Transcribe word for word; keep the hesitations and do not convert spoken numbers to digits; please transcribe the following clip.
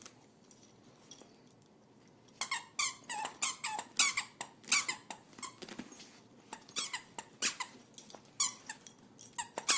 (no speech)